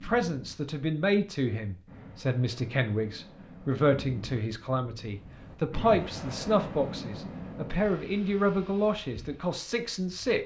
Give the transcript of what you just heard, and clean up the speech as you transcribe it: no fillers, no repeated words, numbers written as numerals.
presents that have been made to him," said Mr. Kenwigs, reverting to his calamity. "The pipes, the snuff boxes, a pair of india rubber goloshes that cost 6 and 6.